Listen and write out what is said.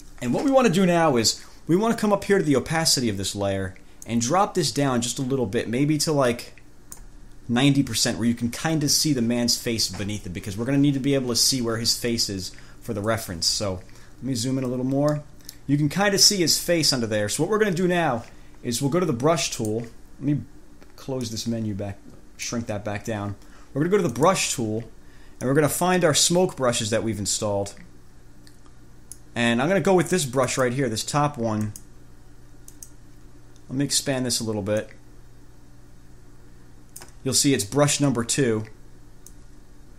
And what we want to do now is we want to come up here to the opacity of this layer and drop this down just a little bit, maybe to like 90%, where you can kind of see the man's face beneath it, because we're going to need to be able to see where his face is for the reference. So let me zoom in a little more. You can kind of see his face under there. So what we're going to do now is we'll go to the brush tool. Let me close this menu back, shrink that back down. We're going to go to the brush tool, and we're going to find our smoke brushes that we've installed. And I'm going to go with this brush right here, this top one. Let me expand this a little bit. You'll see it's brush number 2.